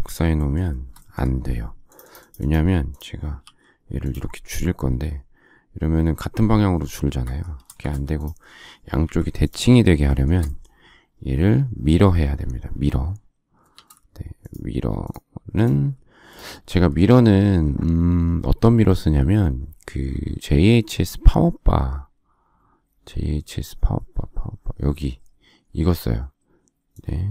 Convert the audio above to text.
복사해 놓으면 안 돼요. 왜냐하면 제가 얘를 이렇게 줄일 건데 이러면은 같은 방향으로 줄잖아요. 그게 안 되고 양쪽이 대칭이 되게 하려면 얘를 미러 해야 됩니다. 미러. 네, 미러는 제가 미러는 어떤 미러 쓰냐면 그 JHS 파워바 여기 이거 써요. 네.